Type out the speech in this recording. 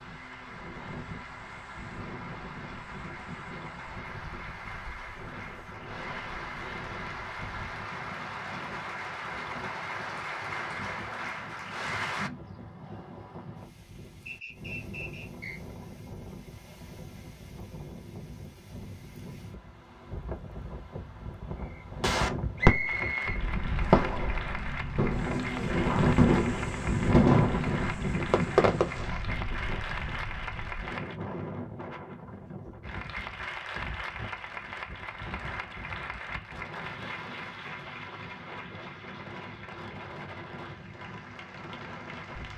(no speech)